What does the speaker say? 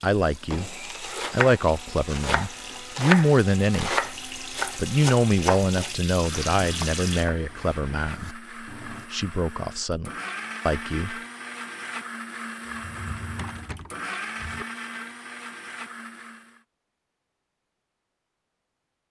I like you. I like all clever men. You more than any. But you know me well enough to know that I'd never marry a clever man. She broke off suddenly. Like you.